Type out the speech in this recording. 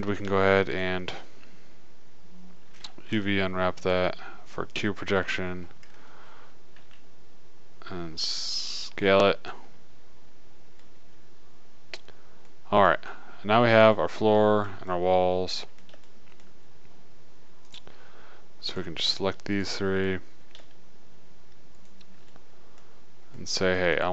we can go ahead and UV unwrap that for cube projection and scale it. Alright, now we have our floor and our walls. So we can just select these three and say, hey, I